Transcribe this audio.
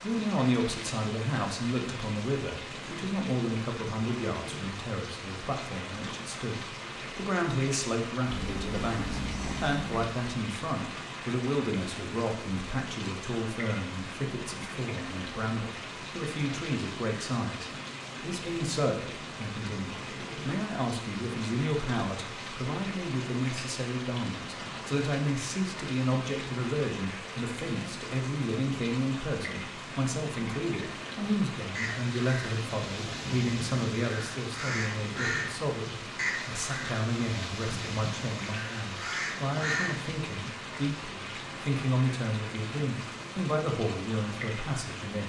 We were now on the opposite side of the house and looked upon the river, which was not more than a couple of 100 yards from the terrace or the platform on which it stood. The ground here sloped rapidly to the banks, and, like that in front, was a wilderness with rock and patches of tall fern and thickets of thorn and bramble, with a few trees of great size. This being so, I continued, may I ask you if it is in your power to provide me with the necessary garments, so that I may cease to be an object of aversion and offence to every living thing and person, myself included? I knew and Violetta had followed, leaving some of the others still studying their book and sobbing. I sat down again and rested my chin on my hand, while I was now thinking, deeply, thinking on the terms of the agreement, and by the hall we were into a passage and then